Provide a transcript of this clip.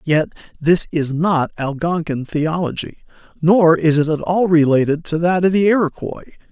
Yet this is not Algonquin theology, nor is it at all related to that of the Iroquois.